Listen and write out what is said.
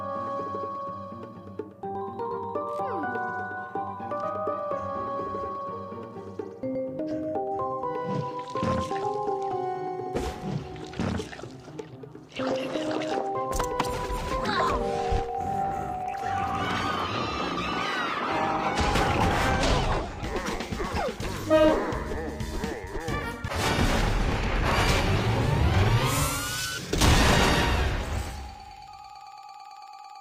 (no speech)